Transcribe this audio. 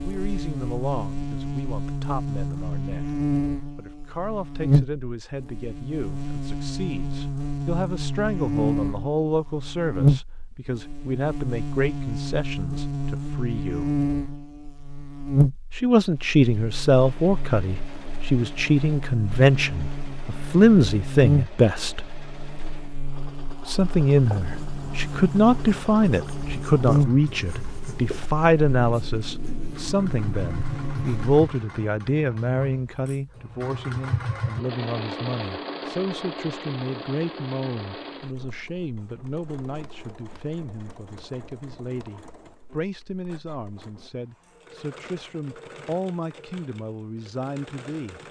We're easing them along because we want the top men on our neck. But if Karloff takes it into his head to get you, and succeeds, he'll have a stranglehold on the whole local service, because we'd have to make great concessions to free you. She wasn't cheating herself or Cuddy. She was cheating convention, a flimsy thing at best. Something in her. She could not define it. She could not reach it. It defied analysis. Something then revolted at the idea of marrying Cuddy, divorcing him, and living on his money. So Sir Tristram made great moan. It was a shame that noble knights should defame him for the sake of his lady. Braced him in his arms and said, Sir Tristram, all my kingdom I will resign to thee.